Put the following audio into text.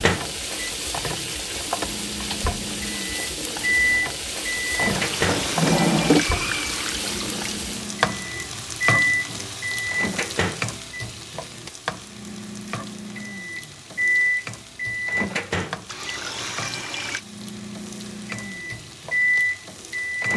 (no speech)